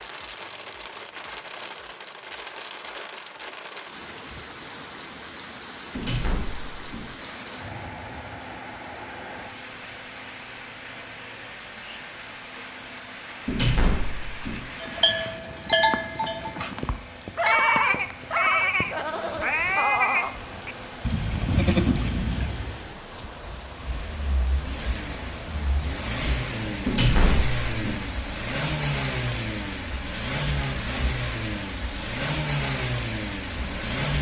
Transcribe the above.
(no speech)